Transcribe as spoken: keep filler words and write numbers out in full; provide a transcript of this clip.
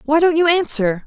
Why don't you answer?